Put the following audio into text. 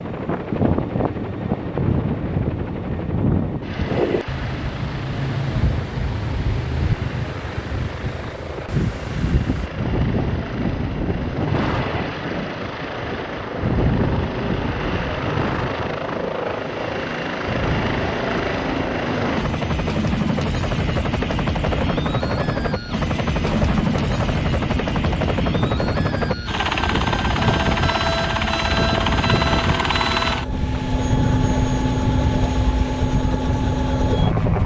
(no speech)